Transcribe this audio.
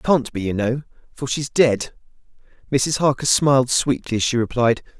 "Can't be, you know, for she's dead." Mrs. Harker smiled sweetly as she replied,